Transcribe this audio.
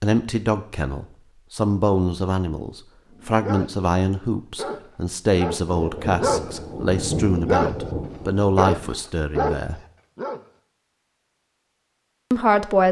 An empty dog kennel, some bones of animals, fragments of iron hoops and staves of old casks lay strewn about, but no life was stirring there. Hard-boiled